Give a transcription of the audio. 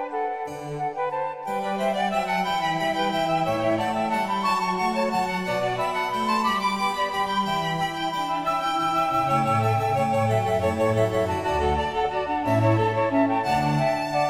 (no speech)